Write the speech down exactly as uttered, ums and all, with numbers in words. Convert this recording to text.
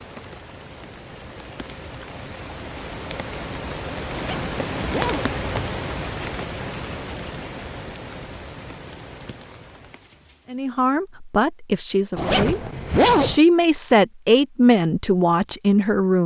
Any harm, but if she's afraid, she may set eight men to watch in her room.